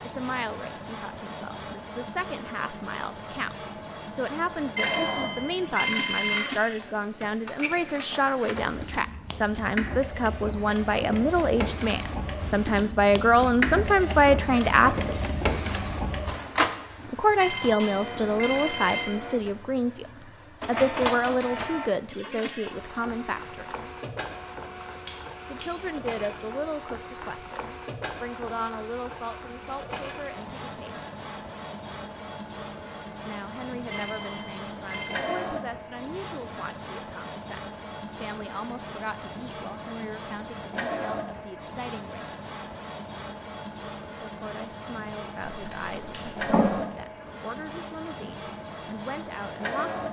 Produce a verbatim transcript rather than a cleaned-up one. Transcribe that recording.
It's a mile race, he thought to himself, and the second half mile counts. So it happened that this was the main thought in his mind when the starter's gong sounded and the racers shot away down the track. Sometimes this cup was won by a middle-aged man, sometimes by a girl, and sometimes by a trained athlete. The Cordyce steel mill stood a little aside from the city of Greenfield, as if they were a little too good to associate with common factories. The children did as the little cook requested, sprinkled on a little salt from the salt shaker, and took a taste. Now, Henry had never been trained to run before he possessed an unusual quantity of common sense. His family almost forgot to eat while Henry recounted the details of the exciting race. So Cordyce smiled about his eyes as he closed his desk, ordered his limousine, and went out and walked